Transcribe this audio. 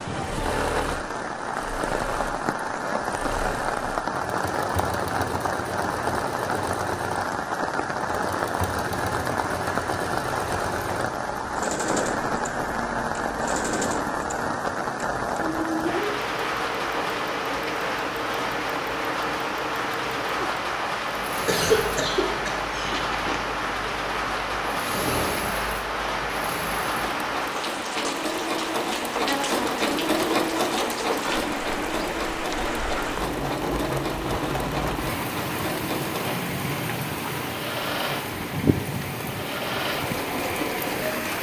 (no speech)